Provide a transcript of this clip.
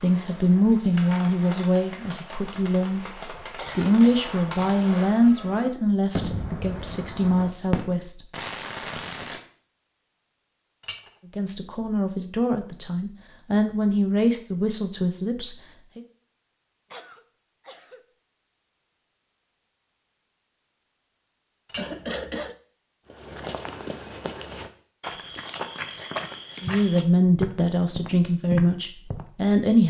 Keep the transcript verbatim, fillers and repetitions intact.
Things had been moving while he was away, as he quickly learned. The English were buying lands right and left at the gap sixty miles southwest. Against the corner of his door at the time, and when he raised the whistle to his lips, he knew that men did that after drinking very much. And anyhow,